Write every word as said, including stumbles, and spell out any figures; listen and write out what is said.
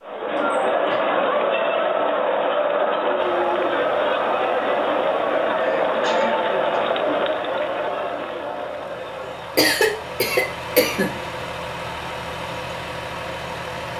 (no speech)